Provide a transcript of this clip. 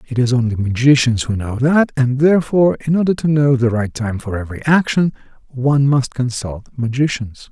It is only magicians who know that, and therefore, in order to know the right time for every action, one must consult magicians.